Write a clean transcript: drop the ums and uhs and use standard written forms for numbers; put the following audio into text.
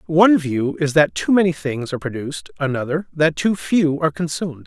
One view is that too many things are produced, another, that too few are consumed.